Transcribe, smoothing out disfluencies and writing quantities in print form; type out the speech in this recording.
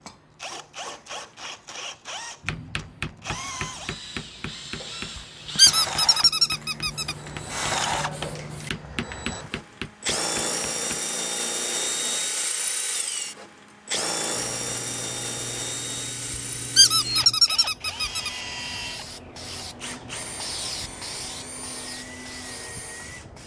(no speech)